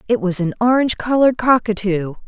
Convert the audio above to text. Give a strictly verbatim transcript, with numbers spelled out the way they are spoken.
It was an orange-colored cockatoo.